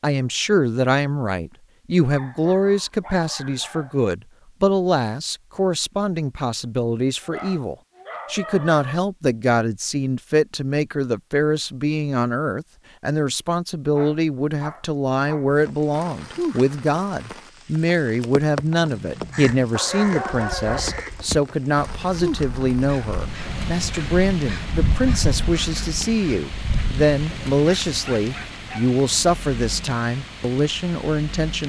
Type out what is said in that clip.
I am sure that I am right. You have glorious capacities for good, but alas, corresponding possibilities for evil. She could not help that God had seen fit to make her the fairest being on earth, and the responsibility would have to lie where it belonged, with God. Mary would have none of it. He had never seen the princess, so could not positively know her. Master Brandon, the princess wishes to see you. Then, maliciously, you will suffer this time, volition or intention